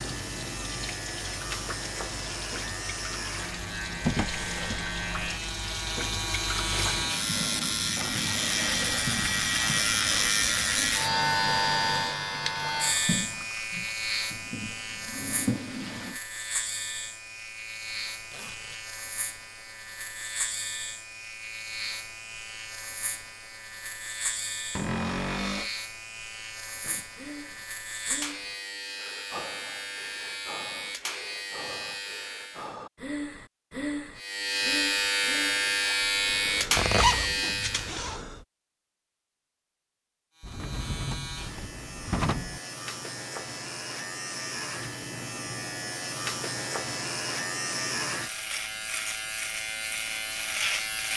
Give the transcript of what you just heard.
(no speech)